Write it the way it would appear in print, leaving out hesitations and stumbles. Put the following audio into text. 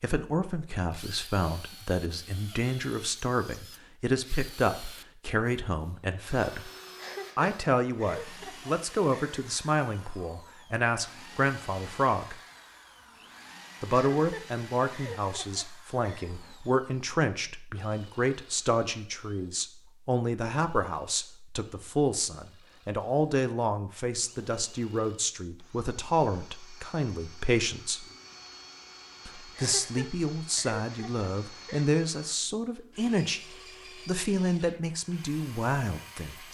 If an orphan calf is found that is in danger of starving, it is picked up, carried home, and fed. I tell you what, let's go over to the Smiling Pool and ask Grandfather Frog. The Butterworth and Larkin houses flanking were entrenched behind great stodgy trees. Only the Happer house took the full sun, and all day long faced the dusty road street with a tolerant, kindly patience. The sleepy old side you love, and there's a sort of energy, the feeling that makes me do wild things.